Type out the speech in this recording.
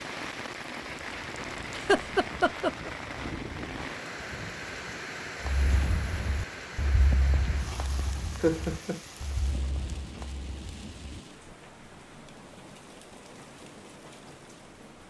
(no speech)